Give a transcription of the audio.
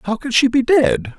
How could she be dead?